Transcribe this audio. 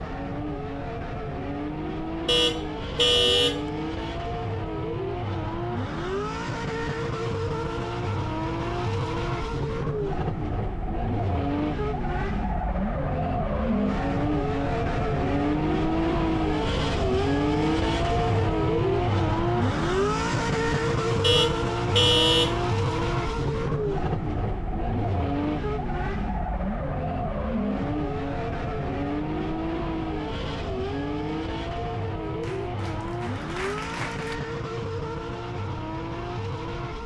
(no speech)